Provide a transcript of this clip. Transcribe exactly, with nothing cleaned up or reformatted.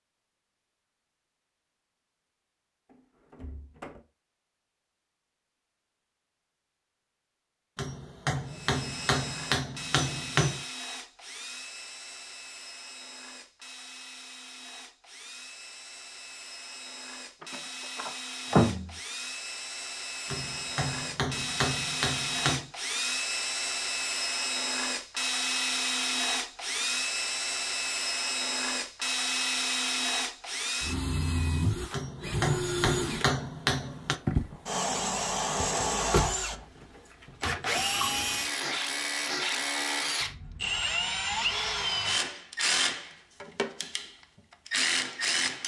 (no speech)